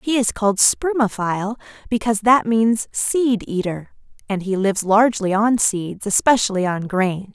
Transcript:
He is called spermophile because that means seed eater, and he lives largely on seeds, especially on grain.